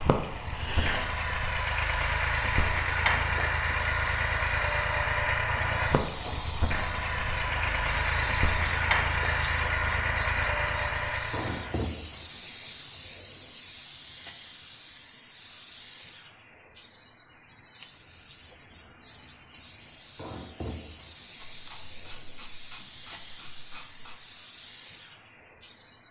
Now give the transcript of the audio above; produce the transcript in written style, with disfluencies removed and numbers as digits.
(no speech)